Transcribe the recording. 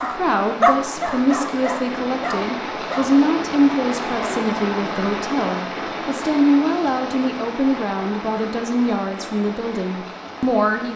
The crowd, thus promiscuously collected, was not in close proximity with the hotel, but standing well out in the open ground about a dozen yards from the building.